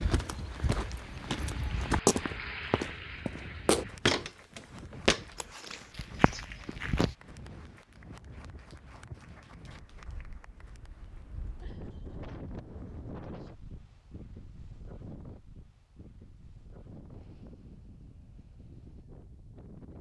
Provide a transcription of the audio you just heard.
(no speech)